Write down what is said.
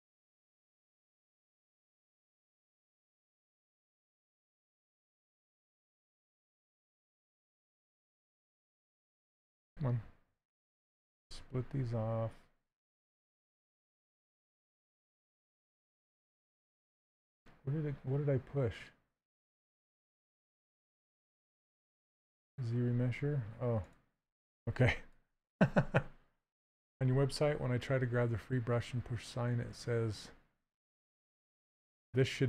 Come on. Split these off. What did I push? Z-remesher? Oh. Okay. On your website, when I try to grab the free brush and push sign, it says this should